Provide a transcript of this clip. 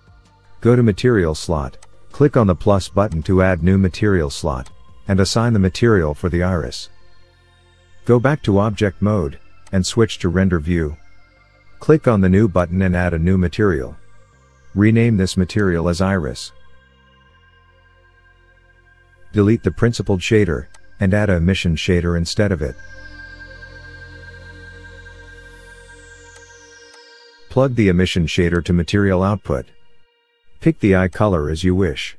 Go to Material slot, click on the plus button to add new material slot, and assign the material for the iris. Go back to Object Mode, and switch to Render View. Click on the New button and add a new material. Rename this material as Iris. Delete the principled shader, and add a emission shader instead of it. Plug the emission shader to material output. Pick the eye color as you wish.